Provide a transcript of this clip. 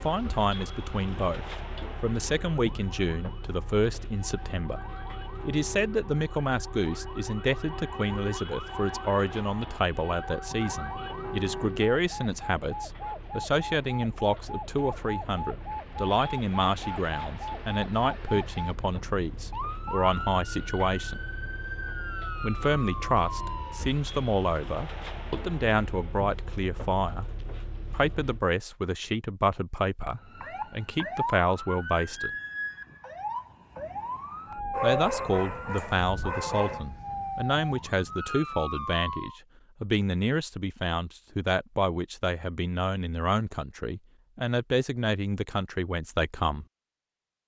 Fine time is between both, from the second week in June to the first in September. It is said that the Michaelmas goose is indebted to Queen Elizabeth for its origin on the table at that season. It is gregarious in its habits, associating in flocks of 200 or 300, delighting in marshy grounds and at night perching upon trees or on high situation. When firmly trussed, singe them all over, put them down to a bright clear fire, paper the breasts with a sheet of buttered paper, and keep the fowls well basted. They are thus called the fowls of the Sultan, a name which has the twofold advantage of being the nearest to be found to that by which they have been known in their own country, and of designating the country whence they come.